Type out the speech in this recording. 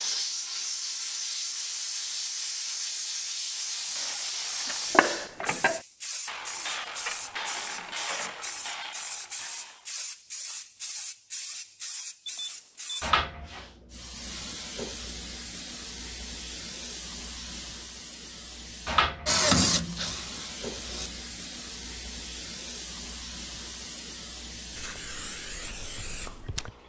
(no speech)